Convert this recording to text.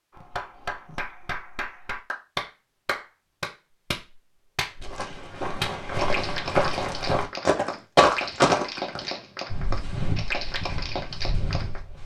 (no speech)